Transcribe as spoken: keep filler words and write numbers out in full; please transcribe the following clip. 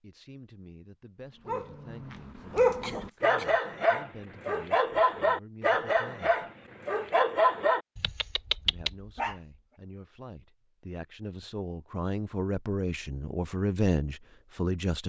It seemed to me that the best way to thank me for my music career would have been to give me a special or musical talent. You have no sway, and your flight, the action of a soul crying for reparation or for revenge, fully justified.